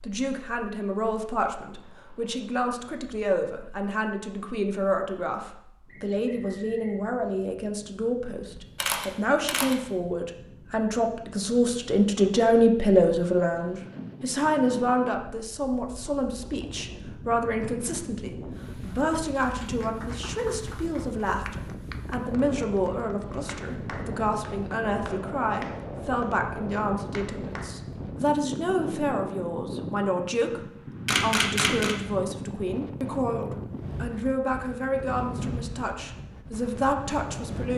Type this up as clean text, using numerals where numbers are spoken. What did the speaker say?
The Duke handed him a roll of parchment, which he glanced critically over and handed to the Queen for her autograph. The lady was leaning warily against the doorpost, but now she came forward and dropped exhausted into the downy pillows of the lounge. His Highness wound up this somewhat solemn speech, rather inconsistently, bursting out into one of the shrillest peals of laughter, and the miserable Earl of Gloucester, with a gasping, unearthly cry, fell back in the arms of the attendants. "That is no affair of yours, my Lord Duke," answered the spirited voice of the Queen, recoiled, and drew back her very garments from his touch, as if that touch was polluted.